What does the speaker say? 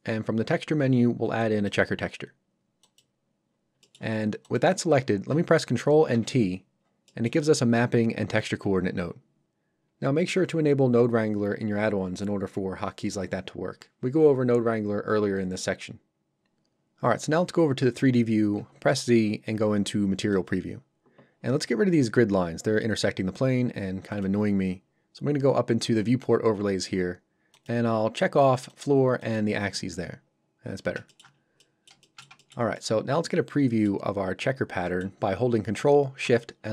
And from the texture menu, we'll add in a checker texture. And with that selected, let me press Ctrl and T, and it gives us a mapping and texture coordinate node. Now make sure to enable Node Wrangler in your add-ons in order for hotkeys like that to work. We go over Node Wrangler earlier in this section. Alright, so now let's go over to the 3D view, press Z, and go into Material Preview. And let's get rid of these grid lines. They're intersecting the plane and kind of annoying me. So I'm going to go up into the viewport overlays here, and I'll check off floor and the axes there. That's better. Alright, so now let's get a preview of our checker pattern by holding Control, Shift, and